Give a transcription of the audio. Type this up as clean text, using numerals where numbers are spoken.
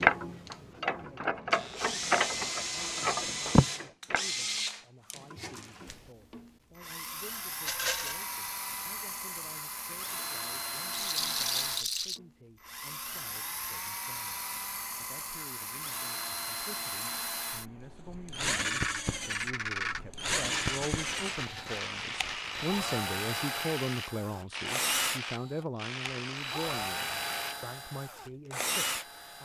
One Sunday, as he called on the Clarences, he found Eveline alone in the drawing room. Drank my tea and sipped